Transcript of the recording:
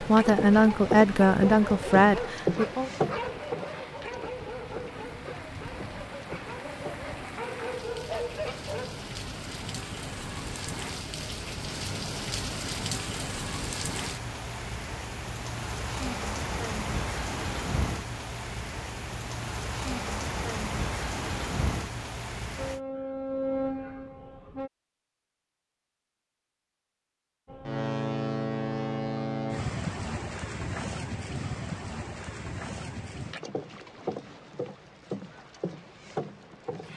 Martha and Uncle Edgar and Uncle Fred would all...